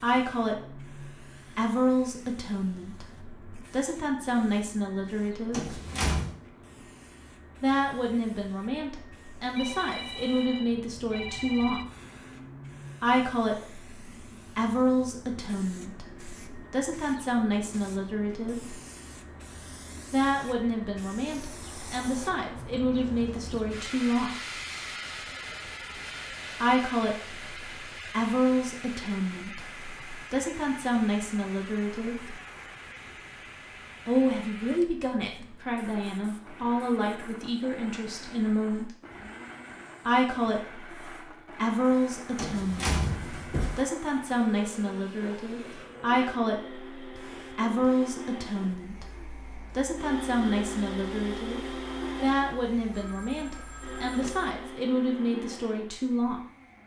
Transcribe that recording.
I call it Averil's Atonement. Doesn't that sound nice and alliterative? That wouldn't have been romantic, and besides, it would have made the story too long. I call it Averil's Atonement. Doesn't that sound nice and alliterative? That wouldn't have been romantic, and besides, it would have made the story too long. I call it Averil's Atonement. Doesn't that sound nice and alliterative? Oh, have you really begun it? Cried Diana, all alight with eager interest in a moment. I call it Averil's Atonement. Doesn't that sound nice and alliterative? I call it Averil's Atonement. Doesn't that sound nice and alliterative? That wouldn't have been romantic, and besides, it would have made the story too long.